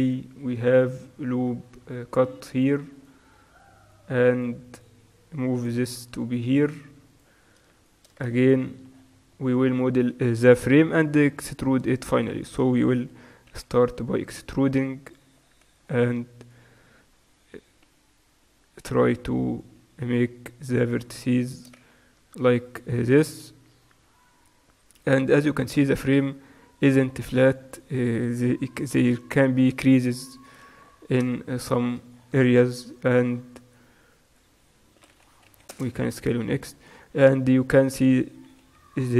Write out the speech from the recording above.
we have loop cut here and move this to be here. Again we will model the frame and extrude it finally. So we will start by extruding and try to make the vertices like this. And as you can see, the frame isn't flat. There can be creases in some areas, and we can scale on X, and you can see the